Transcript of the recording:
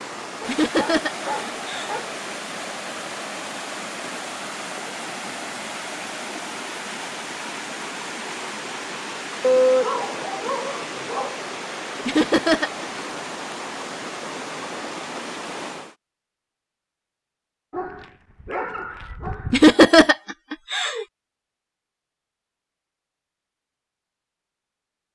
(no speech)